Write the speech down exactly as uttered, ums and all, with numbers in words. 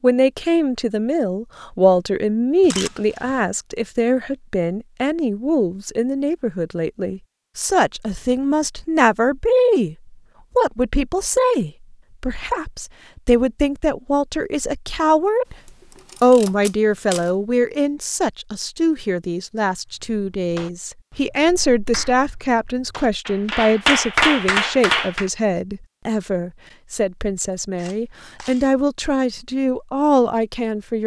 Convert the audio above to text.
When they came to the mill, Walter immediately asked if there had been any wolves in the neighborhood lately. "Such a thing must never be! What would people say? Perhaps they would think that Walter is a coward?" "Oh, my dear fellow, we're in such a stew here these last two days." He answered the staff captain's question by a disapproving shake of his head. "Ever," said Princess Mary, "and I will try to do all I can for your